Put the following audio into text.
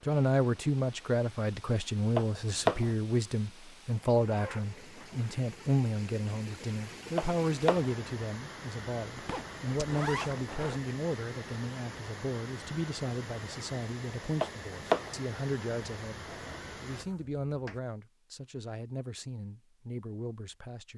John and I were too much gratified to question Willis's superior wisdom and followed after him, intent only on getting home with dinner. Their power is delegated to them as a body, and what number shall be present in order that they may act as a board is to be decided by the society that appoints the board. See 100 yards ahead. We seemed to be on level ground, such as I had never seen in neighbor Wilbur's pasture.